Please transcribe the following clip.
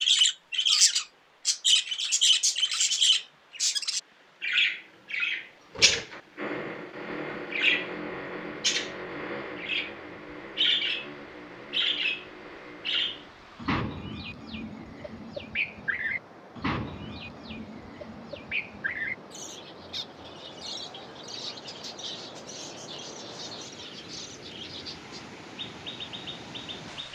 (no speech)